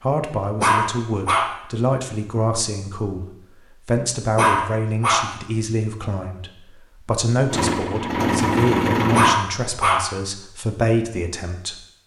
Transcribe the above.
Hard by was a little wood, delightfully grassy and cool, fenced about with railings she could easily have climbed, but a notice board, severely admonishing trespassers, forbade the attempt.